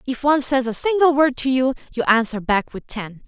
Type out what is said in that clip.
If one says a single word to you, you answer back with 10.